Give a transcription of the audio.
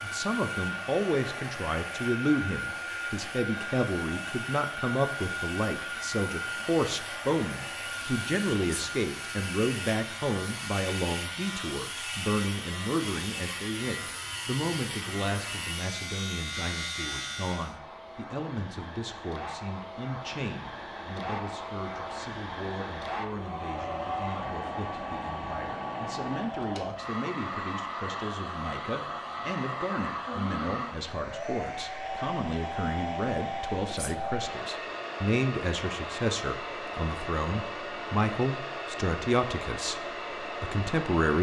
Some of them always contrived to elude him. His heavy cavalry could not come up with the light Seljuk horse bowmen, who generally escaped and rode back home by a long detour, burning and murdering as they went. The moment that the last of the Macedonian dynasty was gone, the elements of discord seemed unchained, and the double scourge of civil war and foreign invasion began to afflict the empire. In sedimentary rocks, there may be produced crystals of mica and of garnet, a mineral as hard as quartz, commonly occurring in red 12-sided crystals. Named as her successor on the throne, Michael Stratioticus, a contemporary